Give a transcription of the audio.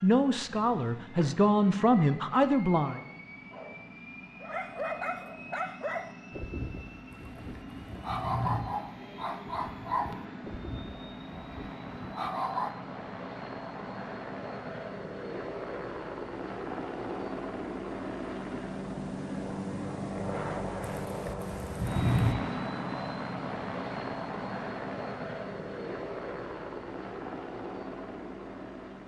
No scholar has gone from him, either blind.